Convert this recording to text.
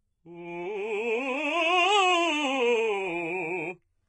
(no speech)